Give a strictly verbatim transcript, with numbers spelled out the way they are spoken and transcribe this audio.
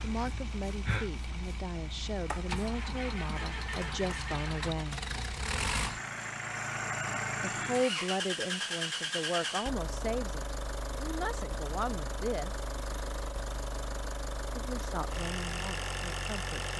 The mark of muddy feet on the dais showed that a military model had just gone away. The cold-blooded insolence of the work almost saved it. We mustn't go on with this. Quigley sought running water for comfort